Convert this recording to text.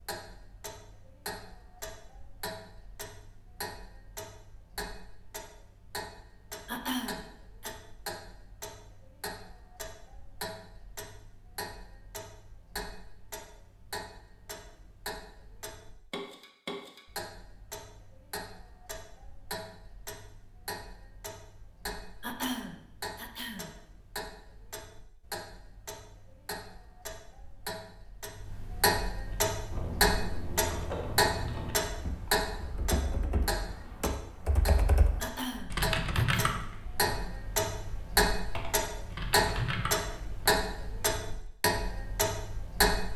(no speech)